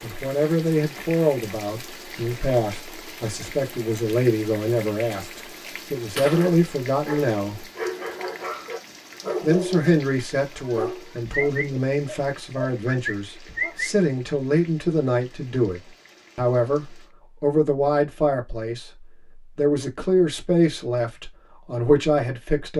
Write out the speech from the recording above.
Whatever they had quarreled about in the past, I suspect it was a lady, though I never asked. It was evidently forgotten now. Then Sir Henry set to work and told him the main facts of our adventures, sitting till late into the night to do it. However, over the wide fireplace, there was a clear space left on which I had fixed